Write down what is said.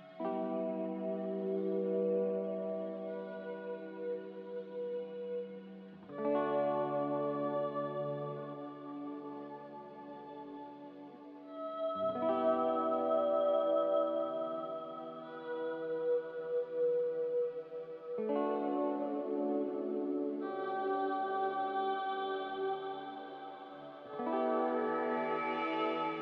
(no speech)